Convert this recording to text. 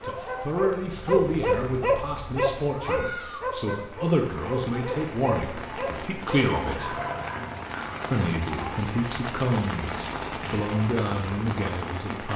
to thoroughly fill the air with past misfortune, so that other girls may take warning and keep clear of it. And Abel and heaps of combs belong behind the gallows of